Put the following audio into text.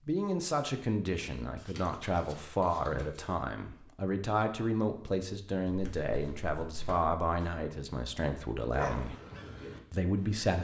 Being in such a condition, I could not travel far at a time. I retired to remote places during the day and traveled as far by night as my strength would allow me. They would be satisfied